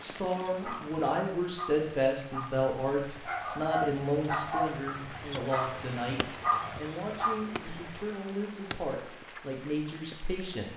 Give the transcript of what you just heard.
Storm, would I were steadfast as thou art, not in lone splendor aloft the night, and watching the eternal lids apart, like nature's patient